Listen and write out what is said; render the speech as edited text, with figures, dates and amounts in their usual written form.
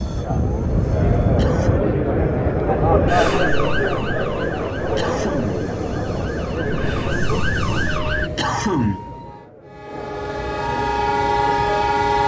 (no speech)